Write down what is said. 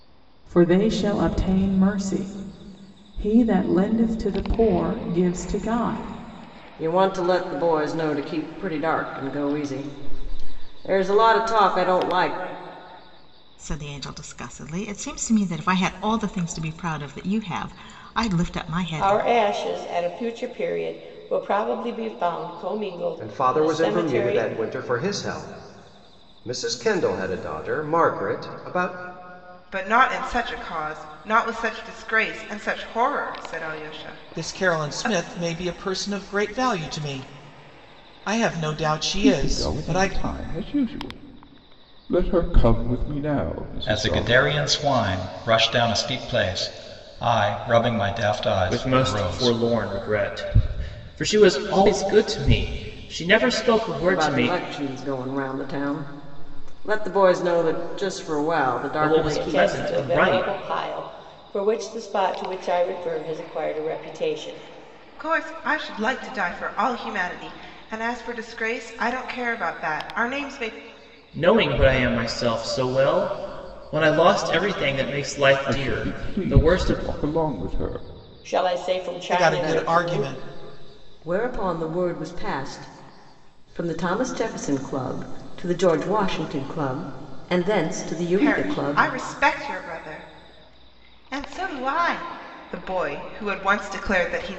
for they shall obtain mercy. He that lendeth to the poor gives to God. You want to let the boys know to keep pretty dark and go easy. There's a lot of talk I don't like, said the angel disgustedly. It seems to me that if I had all the things to be proud of that you have, I'd lift up my head. Our ashes at a future period will probably be found commingled. And Father was in Bermuda that winter for his health. Mrs. Kendall had a daughter, Margaret, But not in such a cause, not with such disgrace and such horror, said Alyosha. This Carolyn Smith may be a person of great value to me. I have no doubt she is, but I... time as usual. Let her come with me now, Mrs. As the Gadarian swine rushed down a steep place, I, rubbing my daft eyes, with most forlorn regret. For she was always good to me. She never spoke a word to me. Elections going round the town. Let the boys know that just for a while the darkness was pleasant and right. Pile, for which the spot to which I refer has acquired a reputation. Of course, I should like to die for all humanity, and as for disgrace, I don't care about that. Our names may... Knowing what I am myself so well, when I lost everything that makes life dear, the worst of... walk along with her. Shall I say from China? I got a good argument. Whereupon the word was passed from the Thomas Jefferson Club to the George Washington Club, and thence to the Eureka Club. I respect your brother. And so do I. The boy, who had once declared that he